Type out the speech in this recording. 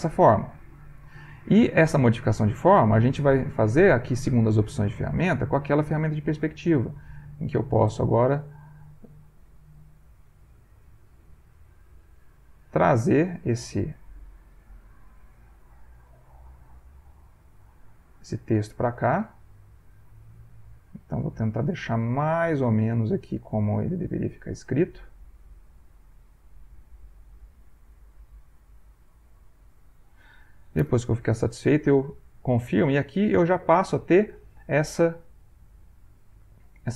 forma. E essa modificação de forma a gente vai fazer aqui, segundo as opções de ferramenta, com aquela ferramenta de perspectiva, em que eu posso agora trazer esse texto para cá. Então, vou tentar deixar mais ou menos aqui como ele deveria ficar escrito. Depois que eu ficar satisfeito, eu confirmo, e aqui eu já passo a ter essa